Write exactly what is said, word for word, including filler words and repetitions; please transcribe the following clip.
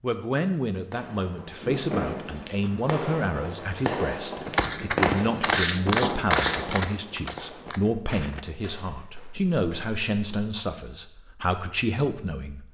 Were Gwen at that moment to face about and aim one of her arrows at his breast, it would not bring more pallor upon his cheeks, nor pain to his heart. She knows how Shenstone suffers. How could she help knowing?